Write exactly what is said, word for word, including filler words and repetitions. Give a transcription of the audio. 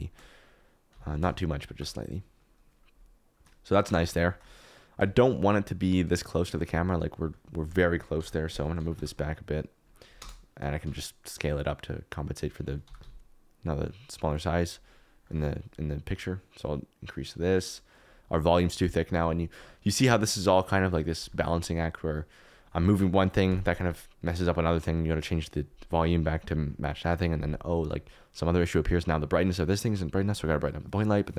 Uh, not too much, but just slightly. So that's nice there. I don't want it to be this close to the camera. Like we're, we're very close there. So I'm going to move this back a bit. And I can just scale it up to compensate for the another smaller size in the in the picture. So I'll increase this. Our volume's too thick now. And you, you see how this is all kind of like this balancing act where I'm moving one thing that kind of messes up another thing. You got to change the volume back to match that thing. And then, oh, like some other issue appears now. The brightness of this thing isn't bright enough, so I got to brighten up the point light. But then